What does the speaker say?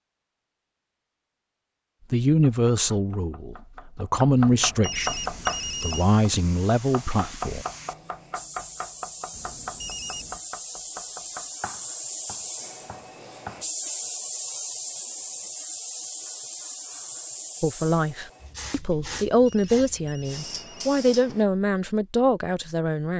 The universal rule, the common restriction, the rising level platform. Or for life. People, the old nobility I mean, why they don't know a man from a dog out of their own ranks.